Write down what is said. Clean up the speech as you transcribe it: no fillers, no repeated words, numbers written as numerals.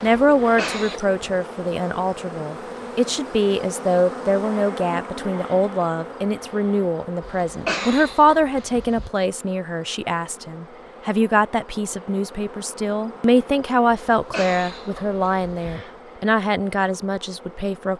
Never a word to reproach her for the unalterable. It should be as though there were no gap between the old love and its renewal in the present. When her father had taken a place near her, she asked him, "Have you got that piece of newspaper still?" You may think how I felt, Clara, with her lying there, and I hadn't got as much as would pay for a